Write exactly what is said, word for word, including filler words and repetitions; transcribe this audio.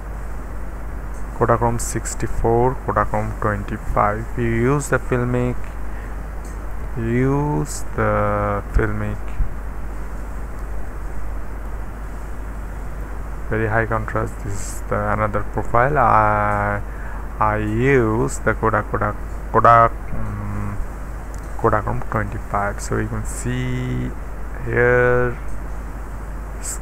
Kodachrome sixty-four, Kodachrome twenty-five. You use the Filmic, use the Filmic. Very high contrast. This is the another profile. I I use the Kodak Kodak Kodak um, Kodachrome twenty-five. So you can see here